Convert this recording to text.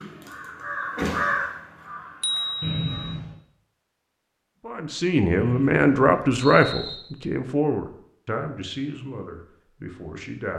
Upon seeing him, the man dropped his rifle and came forward, time to see his mother before she died.